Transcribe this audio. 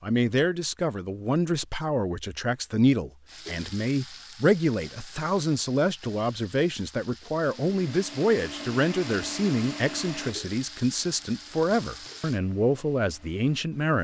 I may there discover the wondrous power which attracts the needle, and may regulate 1,000 celestial observations that require only this voyage to render their seeming eccentricities consistent forever. And woeful as the ancient mariner